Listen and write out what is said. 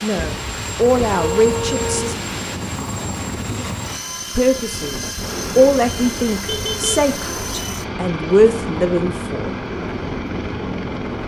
No, all our wretched purposes, all that we think sacred and worth living for.